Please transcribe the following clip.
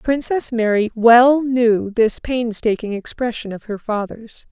Princess Mary well knew this painstaking expression of her father's.